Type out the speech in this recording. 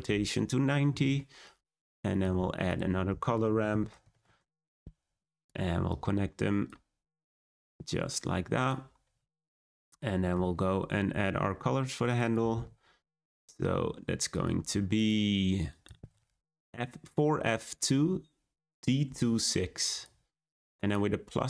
rotation to 90. And then we'll add another color ramp. And we'll connect them just like that. And then we'll go and add our colors for the handle. So that's going to be F4F2 D26. And then with a